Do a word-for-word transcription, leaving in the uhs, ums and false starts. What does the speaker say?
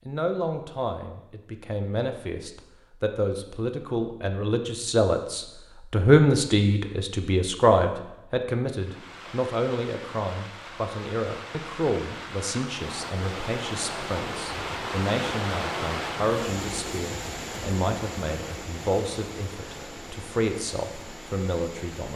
In no long time it became manifest that those political and religious zealots to whom this deed is to be ascribed had committed not only a crime but an error. The cruel, licentious and rapacious prince, the nation might have found courage and despair and might have made a convulsive effort to free itself from military dominance.